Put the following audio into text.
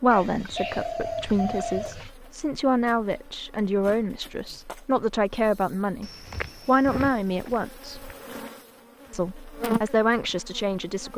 "Well then," said Cuthbert between kisses, "since you are now rich, and your own mistress, not that I care about the money, why not marry me at once?" As though anxious to change a disagreeable